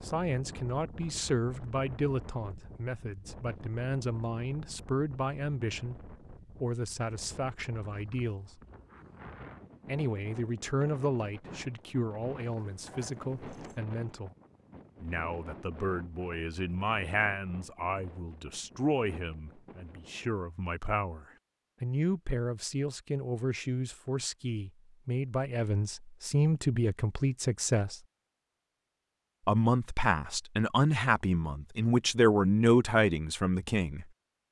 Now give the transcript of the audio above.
Science cannot be served by dilettante methods, but demands a mind spurred by ambition or the satisfaction of ideals. Anyway, the return of the light should cure all ailments, physical and mental. Now that the bird boy is in my hands, I will destroy him and be sure of my power. A new pair of sealskin overshoes for ski, made by Evans, seemed to be a complete success. A month passed, an unhappy month in which there were no tidings from the king.